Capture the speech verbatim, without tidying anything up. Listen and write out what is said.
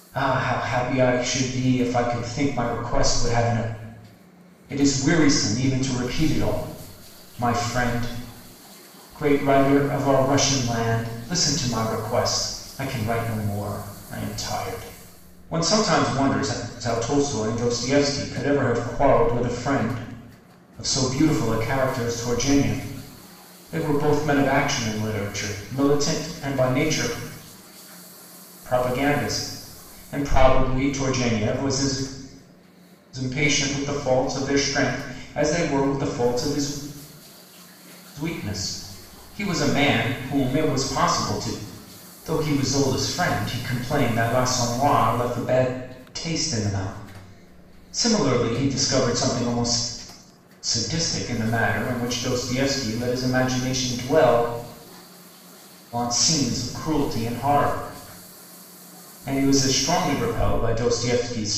Ah, how happy I should be if I could think my request would have no... It is wearisome even to repeat it all. My friend, great writer of our Russian land, listen to my request. I can write no more. I am tired. One sometimes wonders how Tolstoy and Dostoevsky could ever have quarreled with a friend of so beautiful a character as Turgenev. They were both men of action in literature, militant and by nature propagandists, and probably Turgenev was as, as impatient with the faults of their strength as they were with the faults of his weakness. He was a man whom it was possible to, though he was Zola's friend, he complained that L'Assommoir left a bad taste in the mouth. Similarly, he discovered something almost sadistic in the manner in which Dostoevsky let his imagination dwell on scenes of cruelty and horror. And he was as strongly repelled by Dostoevsky's